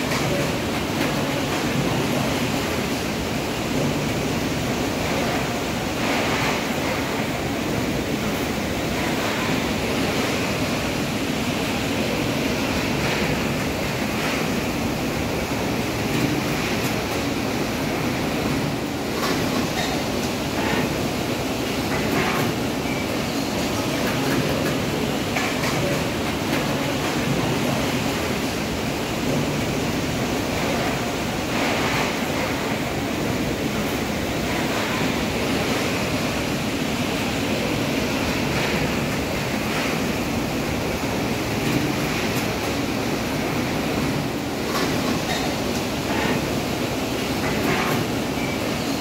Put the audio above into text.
(no speech)